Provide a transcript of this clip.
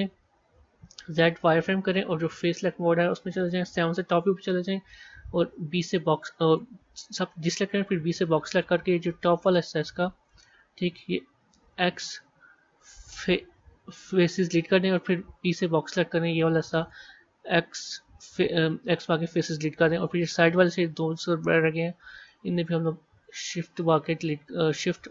Z wire frame करें और जो फेस लॉक मोड है उसमें चले जाएं, 7 से टॉप व्यू पे चले जाएं और B से बॉक्स और सब डिसलेक्ट करें, फिर B से बॉक्स सेलेक्ट करके जो टॉप वाला हिस्सा है इसका, ठीक, ये X फेसेस डिलीट कर दें और फिर B से बॉक्स सेलेक्ट करें, ये वाला हिस्सा X बाकी फेसेस डिलीट कर दें और फिर साइड वाले से 2 रह गए हैं, इन्हें भी हम लोग शिफ्ट